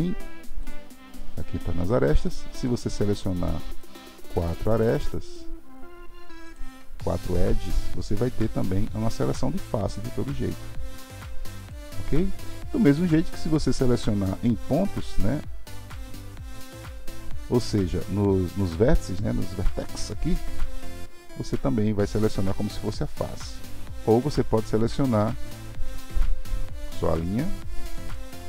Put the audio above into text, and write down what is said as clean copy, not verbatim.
Aqui está nas arestas. Se você selecionar 4 arestas, 4 edges, você vai ter também uma seleção de face de todo jeito, ok? Do mesmo jeito que se você selecionar em pontos, né, ou seja, nos vértices, né, nos vertex aqui, você também vai selecionar como se fosse a face. Ou você pode selecionar só a linha